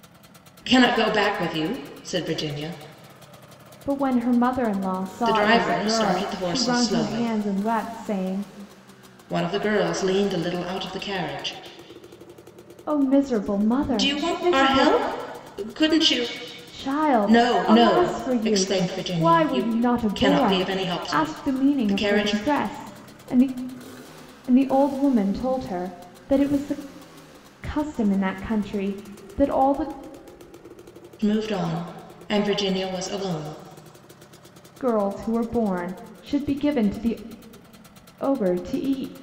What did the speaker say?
"Cannot go back with you," said Virginia. But when her mother-in-law saw the driver started the horses slowly. She wrung her hands and wept, saying, One of the girls leaned a little out of the carriage. "Oh, miserable mother! Do you want our help? Couldn't you—" "Child, no, exclaimed Virginia. Why would you not obey? Cannot be of any help to me. Ask the meaning of her distress." And the old woman told her that it was the custom in that country that all the moved on, and Virginia was alone. Girls who were born should be given to the ogre to eat.